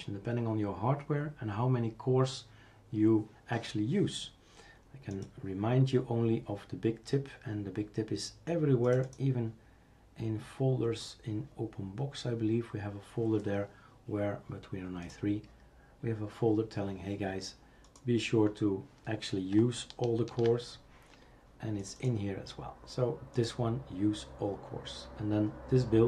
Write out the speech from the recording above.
depending on your hardware and how many cores you actually use. I can remind you only of the big tip, and the big tip is everywhere, even in folders in OpenBox. I believe we have a folder there where between on i3 we have a folder telling, hey guys, be sure to actually use all the cores, and it's in here as well. So this one, use all cores, and then this build